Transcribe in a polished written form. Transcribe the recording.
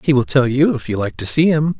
He will tell you if you like to see him.